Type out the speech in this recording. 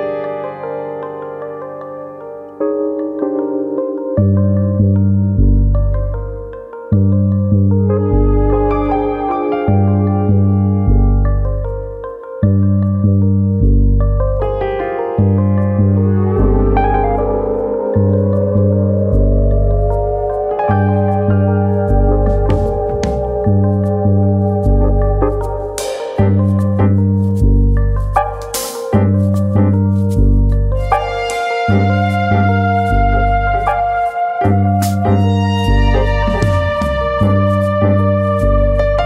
(no speech)